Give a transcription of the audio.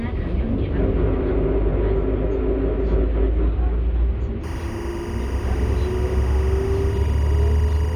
(no speech)